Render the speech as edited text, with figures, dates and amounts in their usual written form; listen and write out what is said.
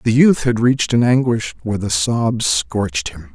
The youth had reached an anguish where the sobs scorched him.